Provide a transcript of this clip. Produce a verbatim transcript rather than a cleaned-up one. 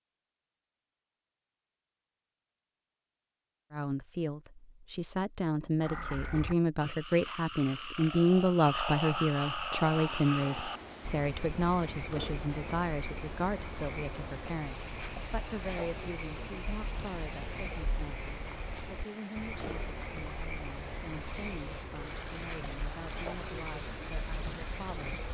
In the field, she sat down to meditate and dream about her great happiness in being beloved by her hero, Charlie Kinraid. Necessary to acknowledge his wishes and desires with regard to Sylvia to her parents, but for various reasons he was not sorry about circumstances that given him the chance of seeing her and obtaining the funds to marry him without being obliged to go out of her father.